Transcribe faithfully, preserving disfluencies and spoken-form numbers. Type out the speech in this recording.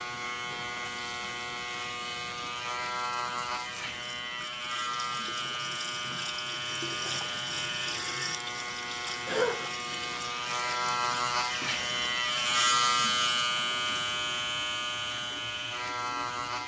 (no speech)